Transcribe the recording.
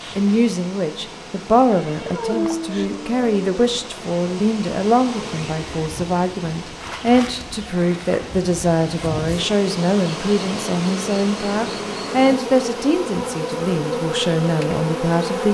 in using which the borrower attempts to carry the wished-for lender along with him by force of argument, and to prove that the desire to borrow shows no impedance on his own part, and that a tendency to lend will show none on the part of the